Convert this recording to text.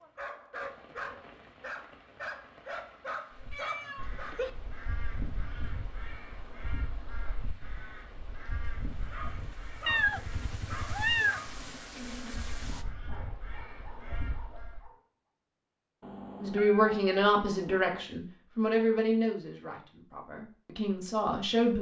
To be working in an opposite direction from what everybody knows is right and proper. The King saw, showed